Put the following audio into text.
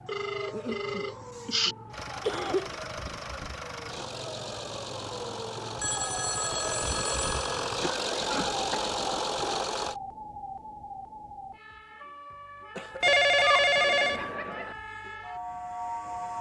(no speech)